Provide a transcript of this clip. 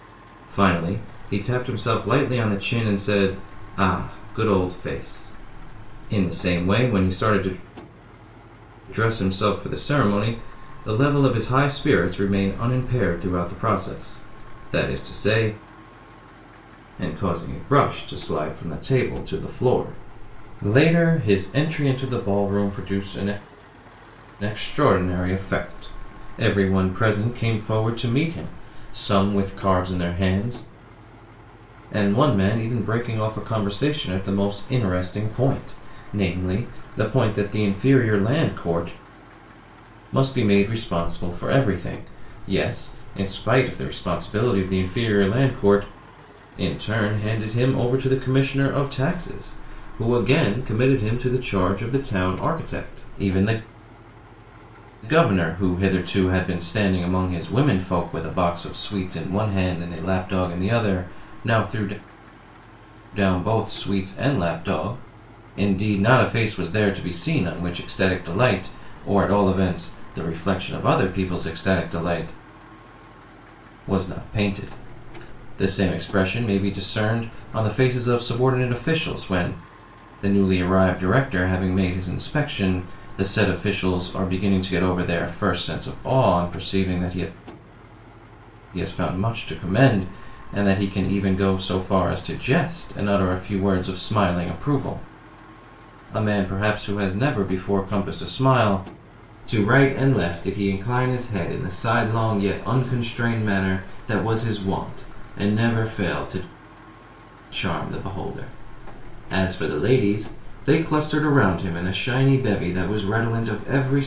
Finally, he tapped himself lightly on the chin and said, "Ah, good old face." In the same way, when he started to dress himself for the ceremony, the level of his high spirits remained unimpaired throughout the process. That is to say, and causing a brush to slide from the table to the floor. Later, his entry into the ballroom produced an extraordinary effect. Everyone present came forward to meet him, some with cards in their hands, and one man even breaking off a conversation at the most interesting point, namely, the point that the inferior land court must be made responsible for everything. Yes, in spite of the responsibility of the inferior land court, in turn handed him over to the commissioner of taxes, who again committed him to the charge of the town architect. Even the governor, who hitherto had been standing among his womenfolk with a box of sweets in one hand and a lapdog in the other, now threw down both sweets and lapdog. Indeed, not a face was there to be seen on which ecstatic delight, or at all events the reflection of other people's ecstatic delight, was not painted. The same expression may be discerned on the faces of subordinate officials when, the newly arrived director having made his inspection, the said officials are beginning to get over their first sense of awe on perceiving that he has found much to commend, and that he can even go so far as to jest and utter a few words of smiling approval. A man perhaps who has never before compassed a smile, to right and left did he incline his head in the sidelong yet unconstrained manner that was his wont, and never failed to charm the beholder. As for the ladies, they clustered around him in a shiny bevy that was redolent of every